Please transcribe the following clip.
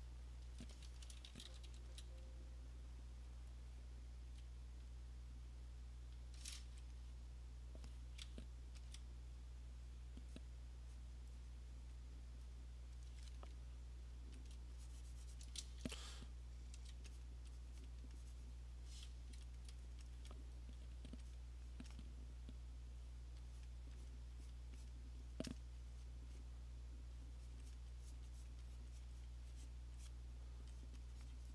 (no speech)